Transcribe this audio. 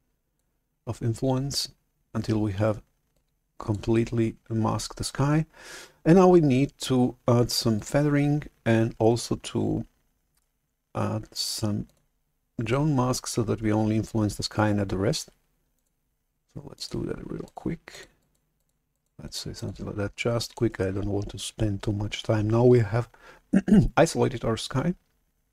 of influence until we have completely masked the sky. And now we need to add some feathering and also to add some drone mask so that we only influence the sky and not the rest. So let's do that real quick. Let's say something like that, just quick. I don't want to spend too much time. Now we have isolated our sky.